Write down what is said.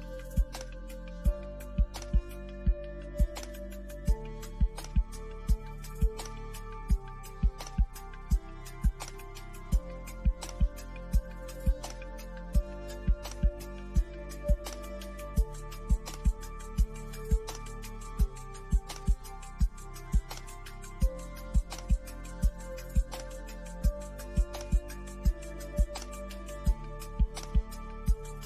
(no speech)